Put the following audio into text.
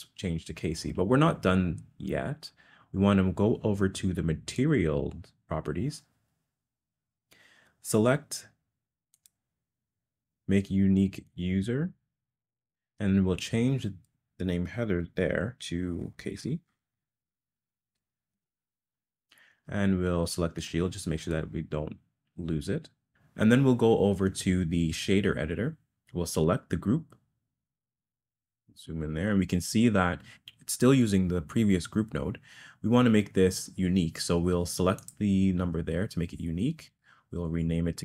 change to KC, but we're not done yet. We want to go over to the material properties, select make unique user, and we'll change the name header there to KC. And we'll select the shield just to make sure that we don't lose it. And then we'll go over to the shader editor. We'll select the group, zoom in there, and we can see that it's still using the previous group node. We want to make this unique, so we'll select the number there to make it unique. We'll rename it to